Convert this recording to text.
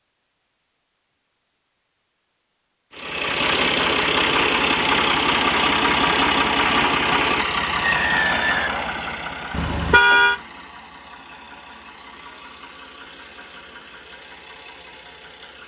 (no speech)